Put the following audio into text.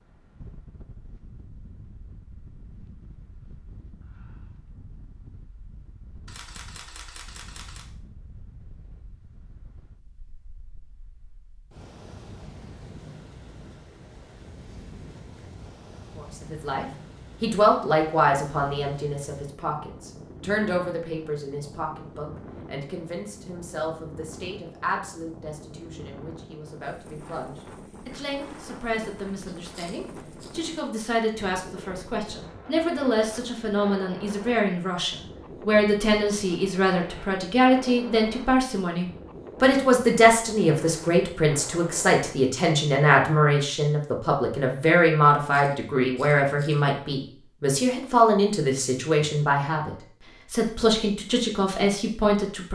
Of his life. He dwelt likewise upon the emptiness of his pockets, turned over the papers in his pocketbook, and convinced himself of the state of absolute destitution in which he was about to be plunged. At length, surprised at the misunderstanding, Chichikov decided to ask the first question. Nevertheless, such a phenomenon is rare in Russia, where the tendency is rather to prodigality than to parsimony. But it was the destiny of this great prince to excite the attention and admiration of the public in a very modified degree wherever he might be. Monsieur had fallen into this situation by habit, said Plushkin to Chichikov as he pointed to